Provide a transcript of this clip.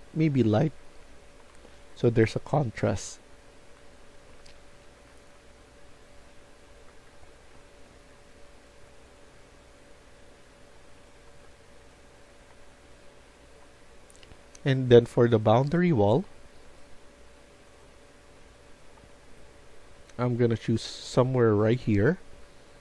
maybe light, so there's a contrast. And then for the boundary wall, I'm gonna choose somewhere right here.